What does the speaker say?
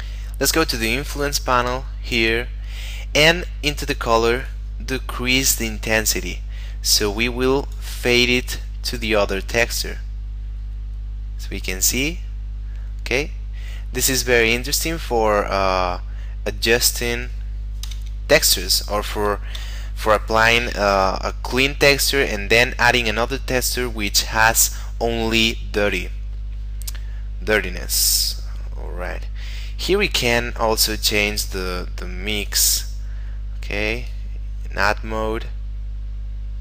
Let's go to the influence panel here, and into the color decrease the intensity. So we will fade it to the other texture. So we can see, okay, this is very interesting for adjusting textures, or for applying a clean texture and then adding another texture which has only dirtiness. Alright, here we can also change the mix, okay, in add mode.